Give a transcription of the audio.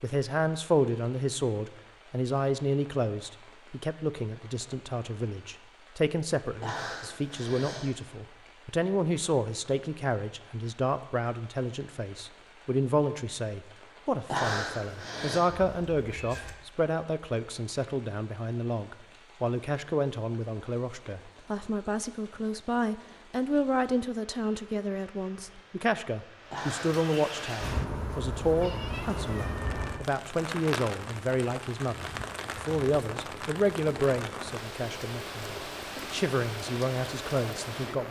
With his hands folded under his sword and his eyes nearly closed, he kept looking at the distant Tartar village. Taken separately, his features were not beautiful, but anyone who saw his stately carriage and his dark-browed, intelligent face would involuntarily say, "What a fine fellow!" Nazarka and Ergushov spread out their cloaks and settled down behind the log, while Lukashka went on with Uncle Eroshka. "I've my bicycle close by, and we'll ride into the town together at once." Lukashka, who stood on the watchtower, was a tall, handsome lad, about 20 years old and very like his mother. For all the others, a regular brave, said Lukashka mockingly, shivering as he wrung out his clothes that he'd got